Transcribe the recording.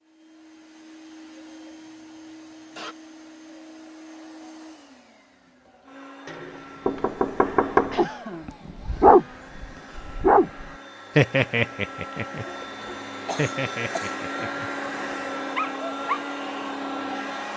(no speech)